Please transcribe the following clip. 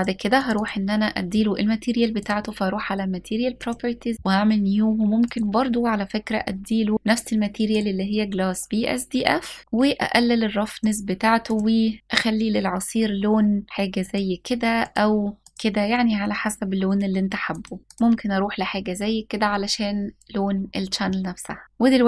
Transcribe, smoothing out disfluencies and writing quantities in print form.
بعد كده هروح ان انا اديله الماتيريال بتاعته، فاروح على الماتيريال بروبرتيز وهعمل نيو. وممكن برضو على فكرة اديله نفس الماتيريال اللي هي جلاس BSDF واقلل الرفنس بتاعته واخلي للعصير لون حاجة زي كده او كده، يعني على حسب اللون اللي انت حبه. ممكن اروح لحاجة زي كده علشان لون الشانل نفسها. ودلوقتي